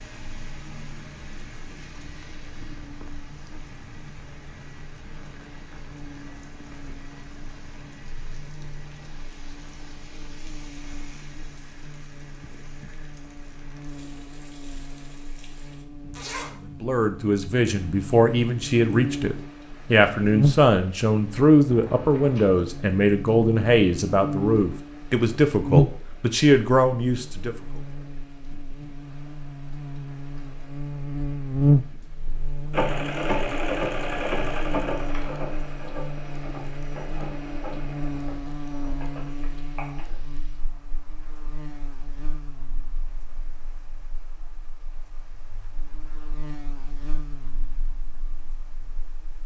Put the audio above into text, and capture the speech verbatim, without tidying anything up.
blurred to his vision before even she had reached it. The afternoon sun shone through the upper windows and made a golden haze about the roof. It was difficult, but she had grown used to difficulty.